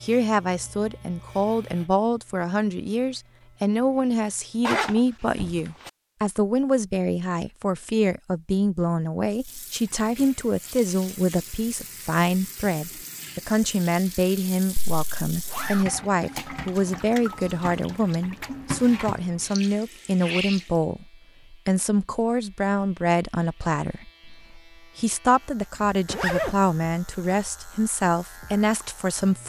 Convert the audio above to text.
Here have I stood and called and bawled for 100 years, and no one has heeded me but you." As the wind was very high, for fear of being blown away, she tied him to a thistle with a piece of fine thread. The countryman bade him welcome, and his wife, who was a very good-hearted woman, soon brought him some milk in a wooden bowl, and some coarse brown bread on a platter. He stopped at the cottage of a ploughman to rest himself and asked for some